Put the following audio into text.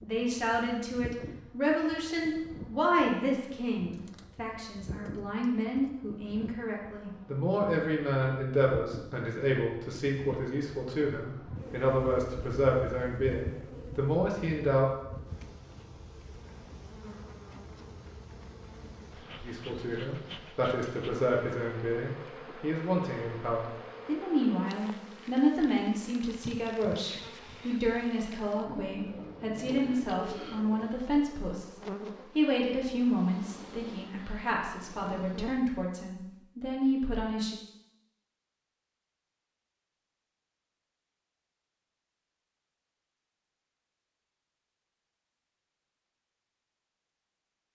They shouted to it, "Revolution, why this king?" Factions are blind men who aim correctly. The more every man endeavours and is able to seek what is useful to him, in other words, to preserve his own being, the more is he endowed useful to him, that is, to preserve his own being, he is wanting in power. In the meanwhile, none of the men seemed to see Gavroche, who during this colloquy had seated himself on one of the fence posts. He waited a few moments, thinking that perhaps his father would turn towards him. Then he put on his shoes.